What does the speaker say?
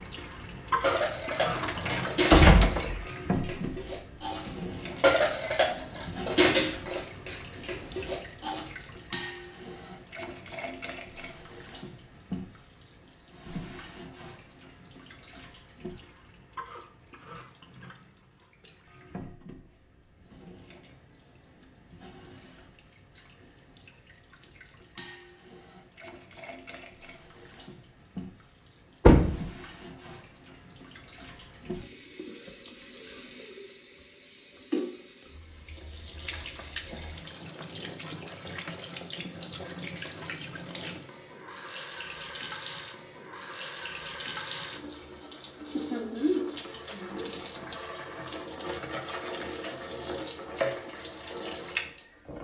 (no speech)